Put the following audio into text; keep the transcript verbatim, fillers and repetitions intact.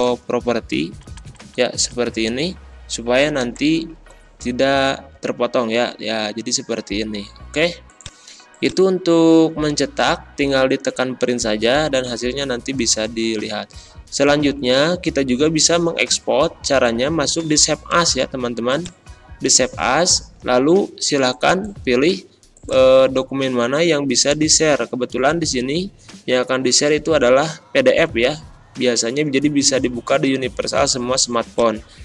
properti ya seperti ini supaya nanti tidak terpotong ya. Ya, jadi seperti ini. Oke. Itu untuk mencetak, tinggal ditekan print saja dan hasilnya nanti bisa dilihat. Selanjutnya kita juga bisa mengekspor, caranya masuk di Save As ya teman-teman. Di Save As, lalu silahkan pilih e, dokumen mana yang bisa di-share. Kebetulan di sini yang akan di-share itu adalah P D F ya. Biasanya jadi bisa dibuka di universal semua smartphone.